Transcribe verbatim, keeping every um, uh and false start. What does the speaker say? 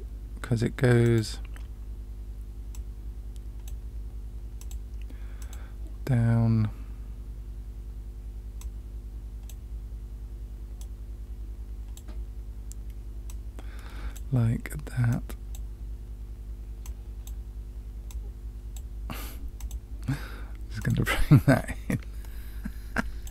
because it goes down like that. I'm just going to bring that in.